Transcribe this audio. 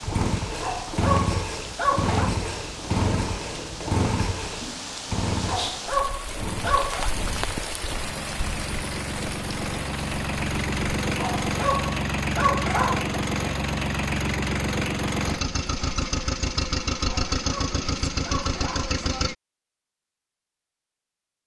(no speech)